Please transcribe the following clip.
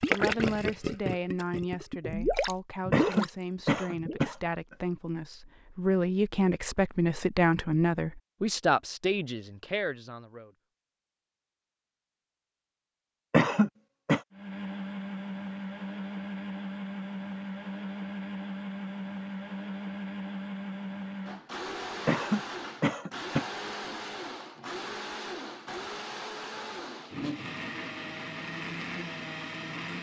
11 letters today and 9 yesterday, all couched in the same strain of ecstatic thankfulness. Really, you can't expect me to sit down to another. We stopped stages and carriages on the road.